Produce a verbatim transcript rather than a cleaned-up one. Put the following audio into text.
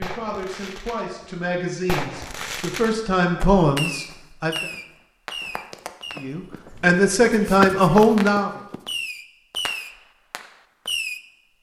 Your father sent twice to magazines. The first time poems, I you, and the second time a whole novel.